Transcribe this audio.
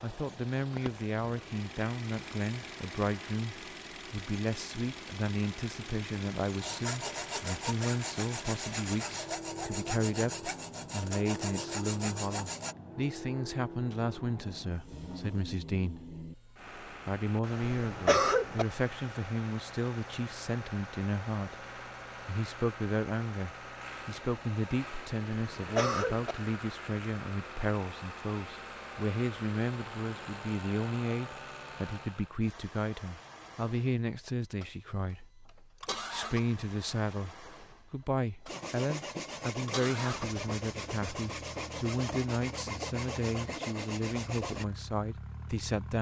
I thought the memory of the hour I came down that glen a bridegroom would be less sweet than the anticipation that I was soon, in a few months or possibly weeks, to be carried up and laid in its lonely hollow. "These things happened last winter, sir," said Mrs. Dean. "Hardly more than a year ago." Her affection for him was still the chief sentiment in her heart, and he spoke without anger. He spoke in the deep tenderness of one about to leave his treasure amid perils and foes, where his remembered words would be the only aid that he could bequeath to guide her. "I'll be here next Thursday," she cried, springing to the saddle. "Goodbye, Ellen. I've been very happy with my little Cathy." Through winter nights and summer days she was a living hope at my side. They sat down